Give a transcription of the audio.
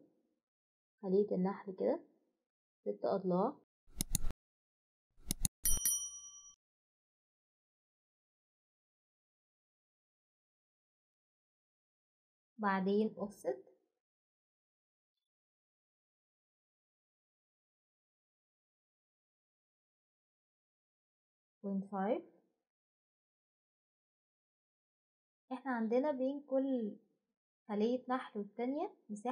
خلية النحل كده 6 أضلاع. بعدين أفسد .5. احنا عندنا بين كل خلية نحل والتانية مساحة